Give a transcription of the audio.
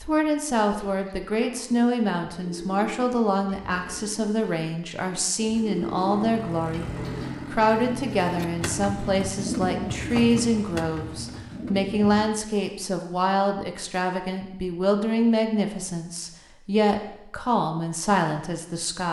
Northward and southward, the great snowy mountains, marshaled along the axis of the range, are seen in all their glory, crowded together in some places like trees and groves, making landscapes of wild, extravagant, bewildering magnificence, yet calm and silent as the sky.